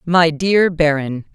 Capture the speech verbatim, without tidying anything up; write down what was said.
My dear Baron,